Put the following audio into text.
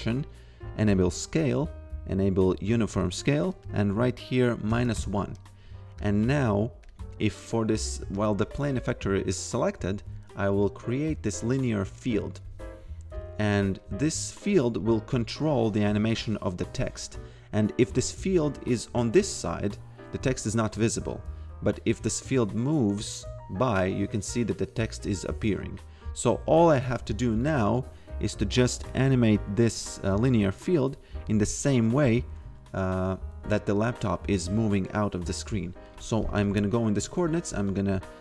enable scale, enable uniform scale, and right here -1. And now if for this, while the plane effector is selected, I will create this linear field, and this field will control the animation of the text. And if this field is on this side, the text is not visible, but if this field moves by, you can see that the text is appearing. So all I have to do now is to just animate this linear field in the same way that the laptop is moving out of the screen. So I'm gonna go in this coordinates, I'm gonna